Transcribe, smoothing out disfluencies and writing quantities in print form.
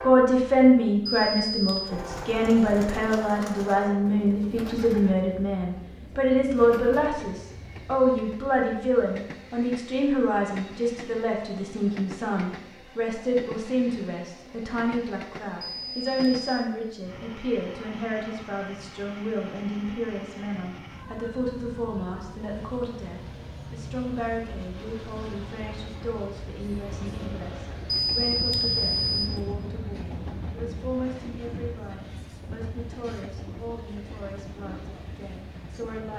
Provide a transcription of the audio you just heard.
God defend me, cried Mr. Mulford, scanning by the pale light of the rising moon the features of the murdered man. But it is Lord Bellasis. Oh, you bloody villain! On the extreme horizon, just to the left of the sinking sun, rested, or seemed to rest, a tiny black cloud. His only son, Richard, appeared to inherit his father's strong will and imperious manner. At the foot of the foremast and at the quarterdeck, a strong barricade, loopholed and furnished with doors for ingress and egress, ran across the deck from wall to wall. It was foremost in every light, most notorious of all the notorious blood of the dead, saw a light